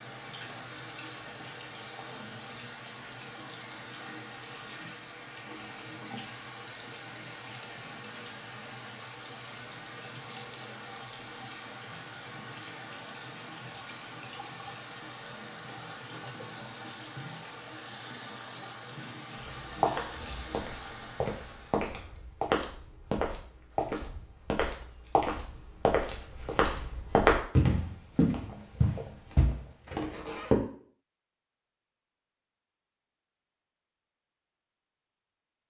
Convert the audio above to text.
(no speech)